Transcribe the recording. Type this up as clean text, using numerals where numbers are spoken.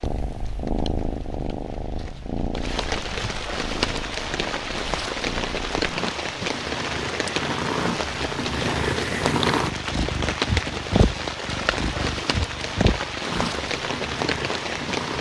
(no speech)